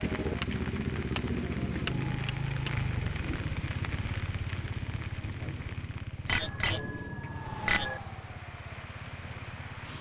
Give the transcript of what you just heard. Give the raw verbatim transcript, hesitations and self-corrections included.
(no speech)